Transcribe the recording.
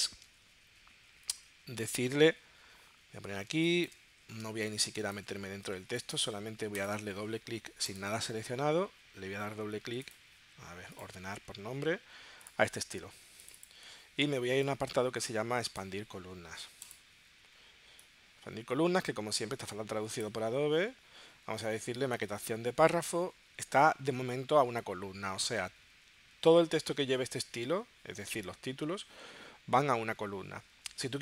decirle, voy a poner aquí, no voy a ni siquiera meterme dentro del texto, solamente voy a darle doble clic sin nada seleccionado, le voy a dar doble clic, a ver, ordenar por nombre, a este estilo. Y me voy a ir a un apartado que se llama expandir columnas. Expandir columnas, que como siempre está traducido por Adobe. Vamos a decirle maquetación de párrafo, está de momento a una columna, o sea, todo el texto que lleve este estilo, es decir, los títulos, van a una columna. Si tú